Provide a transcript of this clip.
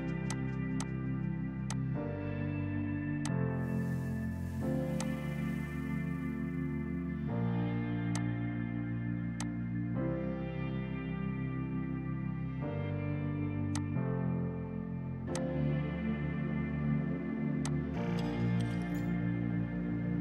(no speech)